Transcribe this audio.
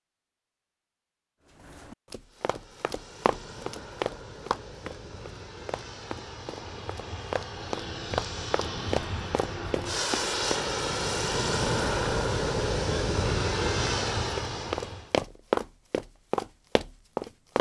(no speech)